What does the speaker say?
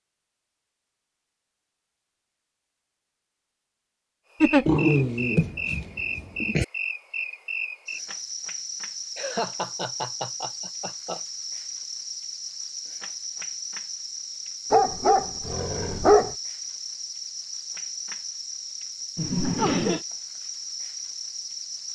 (no speech)